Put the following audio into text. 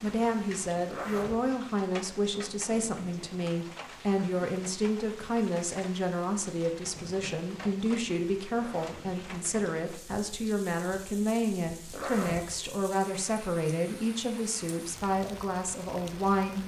"Madame," he said, "Your Royal Highness wishes to say something to me, and your instinctive kindness and generosity of disposition induce you to be careful and considerate as to your manner of conveying it." After mixed, or rather separated, each of the soups by a glass of old wine,